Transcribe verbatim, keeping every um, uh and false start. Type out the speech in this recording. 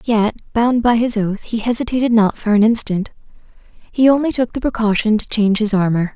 Yet, bound by his oath, he hesitated not for an instant. He only took the precaution to change his armor.